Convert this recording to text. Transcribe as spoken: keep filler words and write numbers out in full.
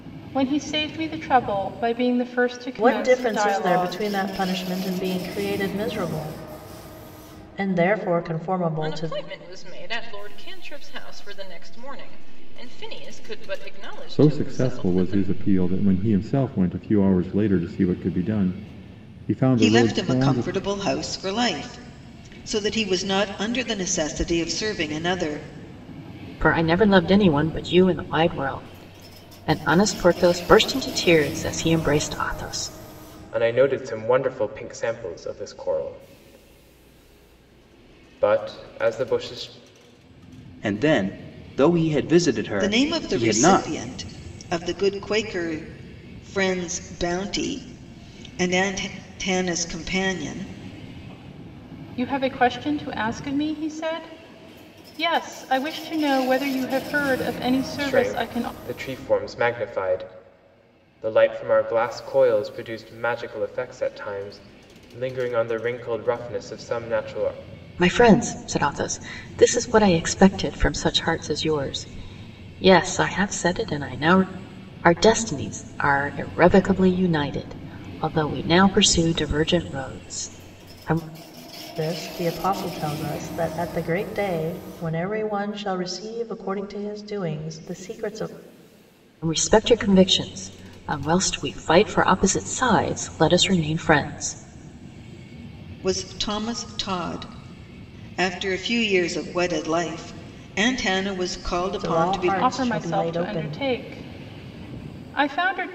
when he saved me the trouble by being the first to commence the dialogue. What difference is there between that punishment and being created miserable, and therefore conformable to... An appointment was made at Lord Cantrip's house for the next morning, and Phineas could but acknowledge... So successful was his appeal that when he himself went a few hours later to see what could be done, he found the He left him a comfortable house for life, so that he was not under the necessity of serving another. For I never loved anyone but you in the wide world. And honest Porthos burst into tears as he embraced Athos. And I noted some wonderful pink samples of this coral. But, as the bushes... And then, though he had visited her, the name of the recipient of the good Quaker friend's bounty, and Aunt Hannah's companion... You have a question to ask of me, he said? Yes, I wish to know whether you have heard of any service Shrink. I can... The tree forms magnified. The light from our glass coils produced magical effects at times, lingering on the wrinkled roughness of some natural art. My friends, said Athos, this is what I expected from such hearts as yours. Yes, I have said it, and I now... Our destinies are irrevocably united, although we now pursue divergent roads. I'm... This, the Apostle tells us that at the great day, when every one shall receive according to his doings the secrets of... Respect your convictions, and whilst we fight for opposite sides, let us remain friends. Was Thomas Todd. After a few years of wedded life, Aunt Hannah was called upon to be... offer myself to undertake. I found her